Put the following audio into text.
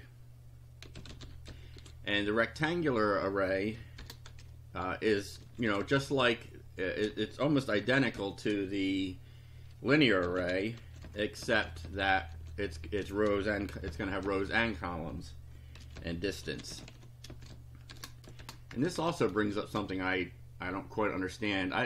And the rectangular array is, just like, it's almost identical to the linear array, except that it's rows and it's going to have rows and columns and distance. And this also brings up something I don't quite understand.